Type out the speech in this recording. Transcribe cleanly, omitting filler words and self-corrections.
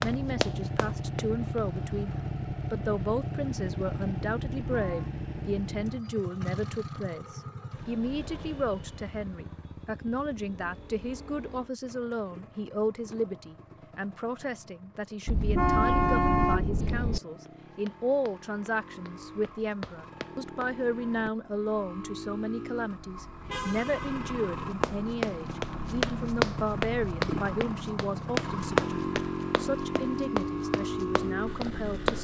Many messages passed to and fro between them, but though both princes were undoubtedly brave, the intended duel never took place. He immediately wrote to Henry, acknowledging that to his good offices alone he owed his liberty, and protesting that he should be entirely governed by his counsels in all transactions with the Emperor, caused by her renown alone to so many calamities, never endured in any age, even from the barbarians by whom she was often subdued, such indignities as she was now compelled to